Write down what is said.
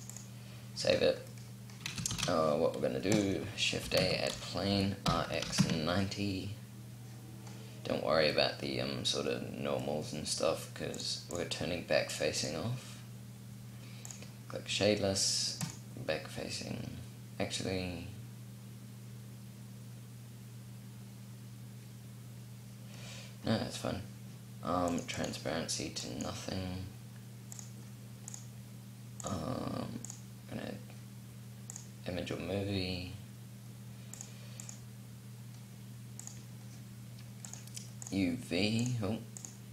Save it. What we're going to do, Shift A, add plane, RX90. Don't worry about the sort of normals and stuff because we're turning back facing off. Click shadeless, back facing. Actually, no, that's fine. Transparency to nothing. Gonna add image or movie. UV. Oh,